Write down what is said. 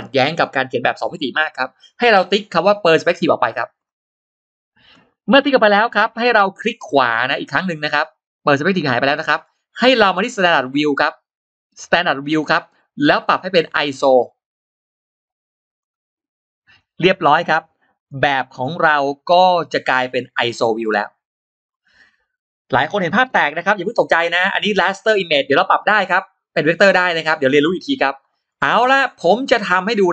แย้งกับการเขียนแบบ2มิติมากครับให้เราติ๊กคำว่า perspective ออกไปครับเมื่อติ๊กออกไปแล้วครับให้เราคลิกขวานะอีกครั้งหนึ่งนะครับ perspective หายไปแล้วนะครับให้เรามาที่ standard view ครับ standard view ครับแล้วปรับให้เป็น ISO เรียบร้อยครับแบบของเราก็จะกลายเป็น ISO view แล้วหลายคนเห็นภาพแตกนะครับอย่าเพิ่งตกใจนะอันนี้ raster image เดี๋ยวเราปรับได้ครับเป็น vector ได้นะครับเดี๋ยวเรียนรู้อีกทีครับเอาละผมจะทำให้ดู